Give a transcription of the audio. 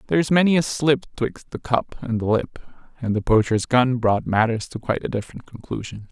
There's many a slip twixt the cup and the lip, and the poacher's gun brought matters to quite a different conclusion.